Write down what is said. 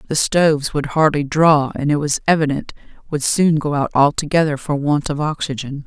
The stoves would hardly draw, and it was evident would soon go out altogether for want of oxygen.